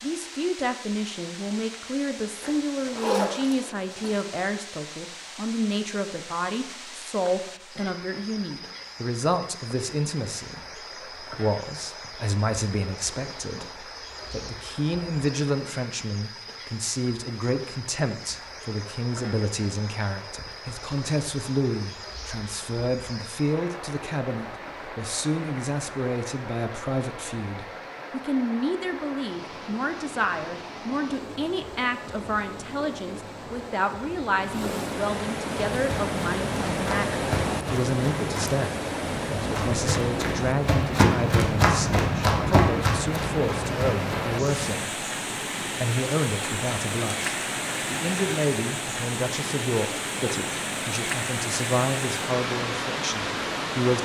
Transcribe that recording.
These few definitions will make clear the singularly ingenious idea of Aristotle on the nature of the body, soul, and of your union. The result of this intimacy was, as might have been expected, that the keen and vigilant Frenchman conceived a great contempt for the king's abilities and character. His contests with Louis, transferred from the field to the cabinet, were soon exasperated by a private feud. We can neither believe, nor desire, nor do any act of our intelligence without realizing this welding together of mind and matter. He was unable to stand. It was necessary to drag him to Tyburn and siege. Probos was soon forced to own they were so, and he owned it without a blush. The injured lady became Duchess of York, British, and she happened to survive this horrible infliction. He was